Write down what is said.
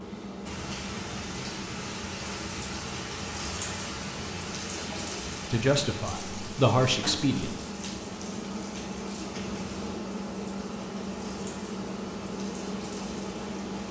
To justify the harsh expedient.